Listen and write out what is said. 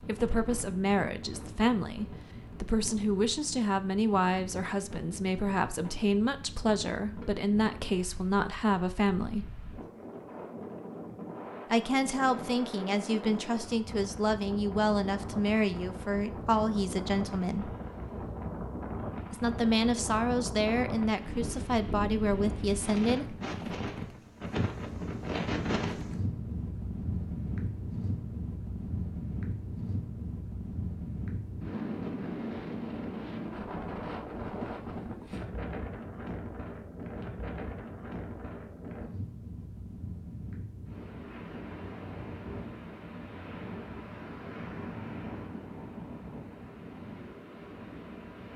If the purpose of marriage is the family, the person who wishes to have many wives or husbands may perhaps obtain much pleasure, but in that case will not have a family. I can't help thinking, as you've been trusting to his loving you well enough to marry you, for all he's a gentleman. Is not the man of sorrows there in that crucified body wherewith he ascended?